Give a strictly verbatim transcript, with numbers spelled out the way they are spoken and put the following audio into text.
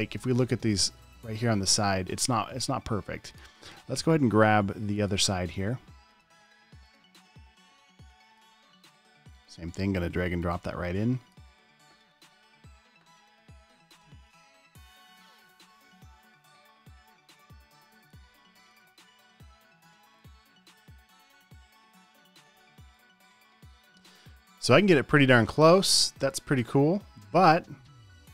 Like if we look at these right here on the side, it's not it's not perfect. Let's go ahead and grab the other side here. Same thing, gonna drag and drop that right in. So I can get it pretty darn close. That's pretty cool, but